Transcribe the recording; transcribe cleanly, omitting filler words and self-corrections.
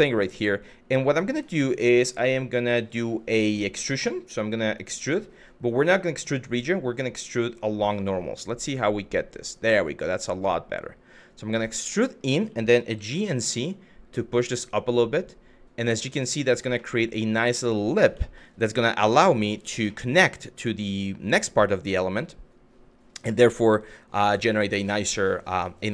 thing right here. And what I'm going to do is I am going to do a extrusion. So I'm going to extrude, but we're not going to extrude region. We're going to extrude along normals. Let's see how we get this. There we go. That's a lot better. So I'm going to extrude in and then a G and C to push this up a little bit. And as you can see, that's going to create a nice little lip that's going to allow me to connect to the next part of the element and therefore generate a nicer